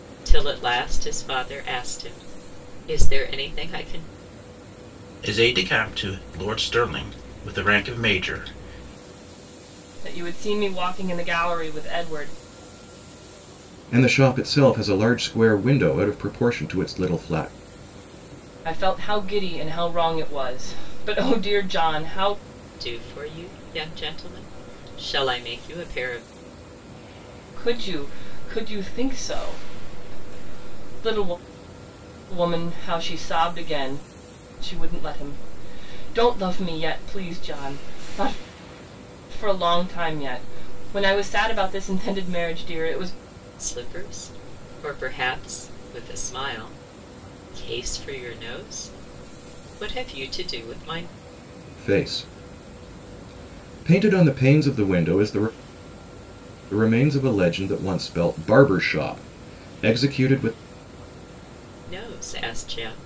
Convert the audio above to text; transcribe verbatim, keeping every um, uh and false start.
till at last his father asked him, "Is there anything I can..." As aide-de-camp to Lord Stirling, with the rank of Major. That you had seen me walking in the gallery with Edward. And the shop itself has a large square window out of proportion to its little flat. I felt how giddy and how wrong it was. But oh dear John, how... Do for you, young gentleman? Shall I make you a pair of... Could you, could you think so? Little wo woman, how she sobbed again. She wouldn't let him. Don't love me yet, please, John. Not for a long time yet. When I was sad about this intended marriage, dear, it was... Slippers? Or perhaps, with a smile, case for your nose? What have you to do with my... Face. Painted on the panes of the window is the, re the remains of a legend that once spelt barber's shop, executed with... Nose, asked Jem.